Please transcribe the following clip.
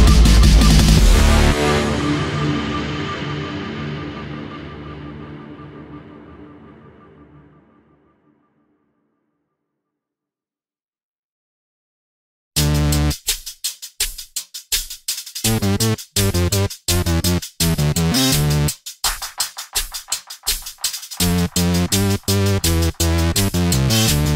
(no speech)